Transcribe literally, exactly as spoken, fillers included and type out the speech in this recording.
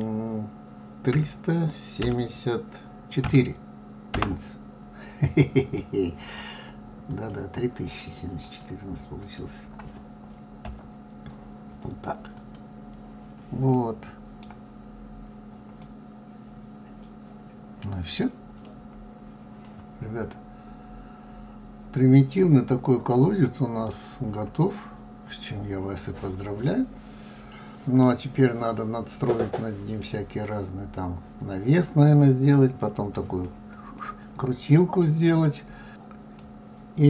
триста семьдесят четыре пенс. Да-да, три тысячи семьдесят четыре у нас получился. Вот так. Вот. Ну и все. Ребята, примитивный такой колодец у нас готов, с чем я вас и поздравляю. Ну а теперь надо надстроить над ним всякие разные там навес, наверное, сделать, потом такую крутилку сделать. И